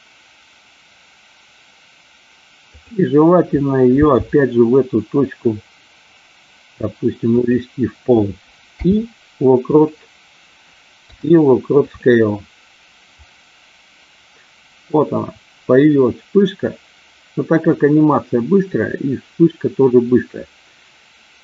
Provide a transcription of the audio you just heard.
И желательно ее опять же в эту точку, допустим, увести в пол. И локрут scale. Вот она, появилась вспышка. Но так как анимация быстрая, и вспышка тоже быстрая.